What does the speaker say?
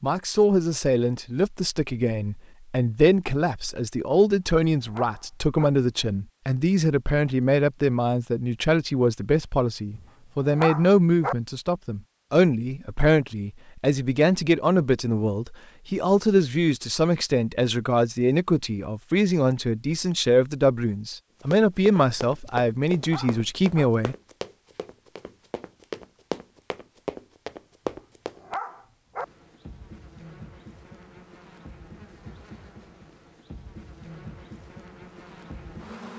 Mike saw his assailant lift the stick again, and then collapse as the old Etonian's right took him under the chin. And these had apparently made up their minds that neutrality was the best policy, for they made no movement to stop them. Only, apparently, as he began to get on a bit in the world, he altered his views to some extent as regards the iniquity of freezing on to a decent share of the doubloons. I may not be in myself, I have many duties which keep me away.